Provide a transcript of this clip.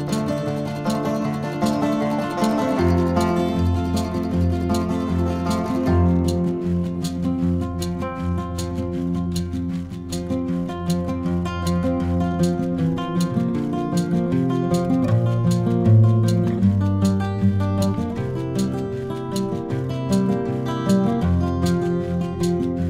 (no speech)